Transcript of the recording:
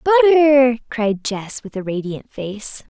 "Butter!" cried Jess with a radiant face.